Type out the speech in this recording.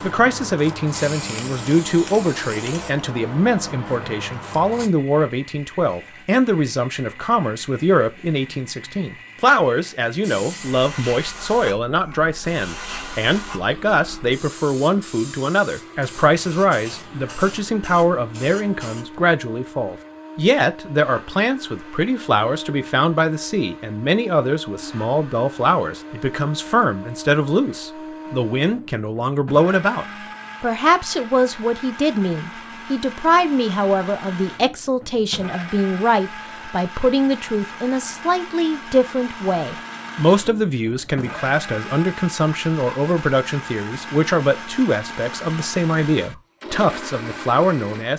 The crisis of 1817 was due to overtrading and to the immense importation following the War of 1812 and the resumption of commerce with Europe in 1816. Flowers, as you know, love moist soil and not dry sand. And, like us, they prefer one food to another. As prices rise, the purchasing power of their incomes gradually falls. Yet, there are plants with pretty flowers to be found by the sea, and many others with small, dull flowers. It becomes firm instead of loose. The wind can no longer blow it about. Perhaps it was what he did mean. He deprived me, however, of the exultation of being right by putting the truth in a slightly different way. Most of the views can be classed as underconsumption or overproduction theories, which are but two aspects of the same idea. Tufts of the flower known as